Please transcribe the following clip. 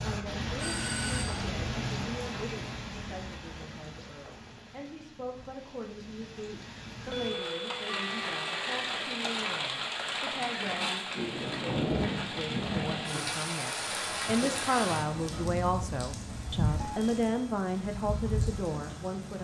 And he spoke but according to his deed. The laborers, they may be down, passed to the land. The and Miss Carlyle moved away also. Chuck and Madame Vine had halted at the door, 1 foot